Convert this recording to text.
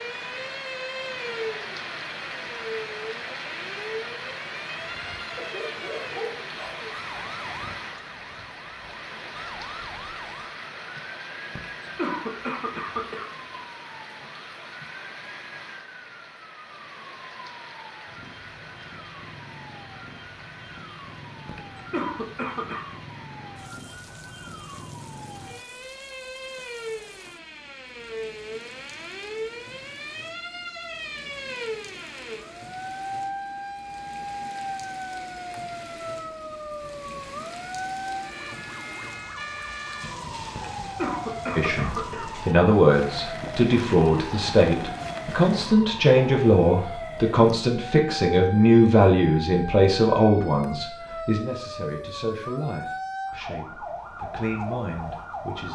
In other words, to defraud the state. Constant change of law, the constant fixing of new values in place of old ones, is necessary to social life. Shape the clean mind, which is